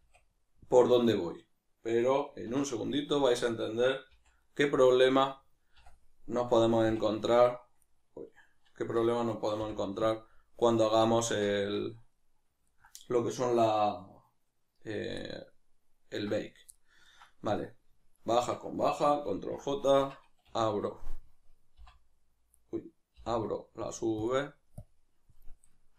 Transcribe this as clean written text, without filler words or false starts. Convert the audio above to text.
por dónde voy. Pero en un segundito vais a entender qué problema nos podemos encontrar. Cuando hagamos lo que son el bake. Vale. Baja con baja, control J, abro la sub